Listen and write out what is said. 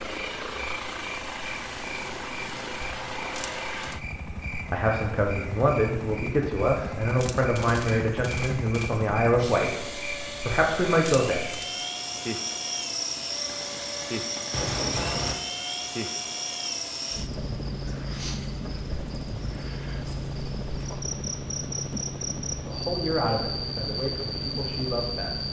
I have some cousins in London who will be good to us, and an old friend of mine married a gentleman who lives on the Isle of Wight. Perhaps we might go there. A whole year out of it, as a way for the people she loves best.